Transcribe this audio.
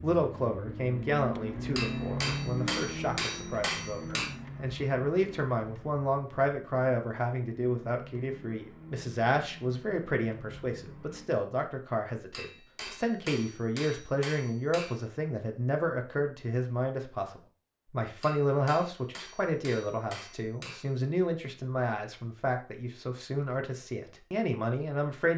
Little Clover came gallantly to the fore when the first shock of surprise was over, and she had relieved her mind with one long private cry over having to do without Katy for a year. Mrs. Ashe was very pretty and persuasive, but still Dr. Carr hesitated. To send Katy for a year's pleasuring in Europe was a thing that had never occurred to his mind as possible. My funny little house, which is quite a dear little house too, assumes a new interest in my eyes from the fact that you so soon are to see it. Any money, and I'm afraid